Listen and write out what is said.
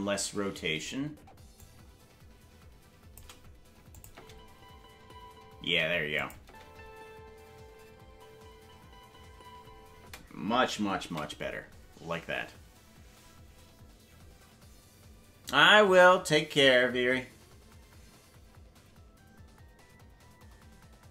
less rotation. Yeah, there you go. Much, much, much better. Like that. I will. Take care, Veery.